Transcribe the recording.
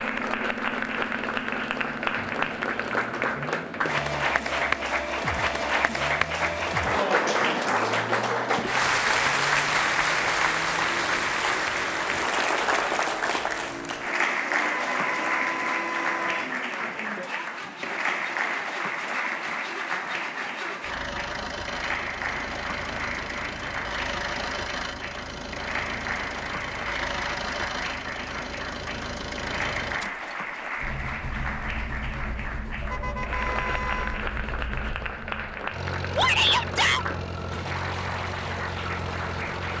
What are you doing?